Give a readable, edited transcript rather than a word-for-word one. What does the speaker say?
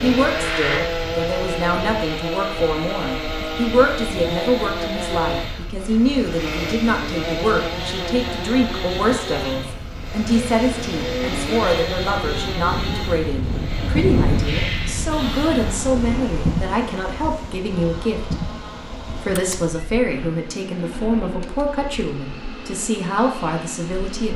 He worked still, though there was now nothing to work for more. He worked as he had never worked in his life, because he knew that if he did not take to work, he should take to drink or worse devils. And he set his teeth and swore that her lover should not be degraded. Pretty, my dear, so good and so merry that I cannot help giving you a gift. For this was a fairy who had taken the form of a poor countrywoman to see how far the civility of